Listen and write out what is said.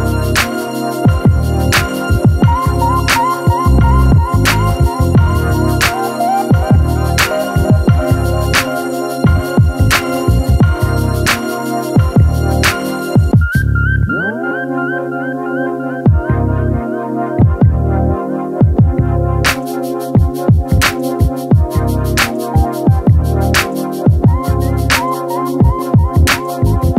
(no speech)